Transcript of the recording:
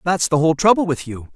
That's the whole trouble with you.